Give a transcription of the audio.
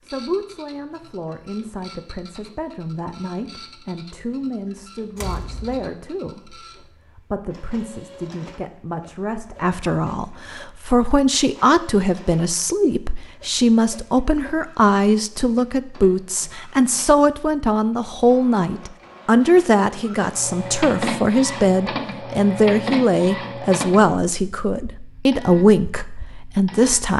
So Boots lay on the floor inside the princess' bedroom that night, and 2 men stood watch there too. But the princess didn't get much rest after all, for when she ought to have been asleep, she must open her eyes to look at Boots, and so it went on the whole night. Under that he got some turf for his bed, and there he lay as well as he could. He made a wink, and this time